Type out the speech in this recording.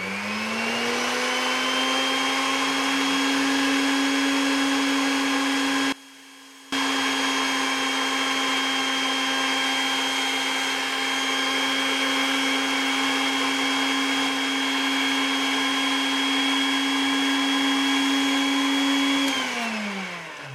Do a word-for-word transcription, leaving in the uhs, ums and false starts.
(no speech)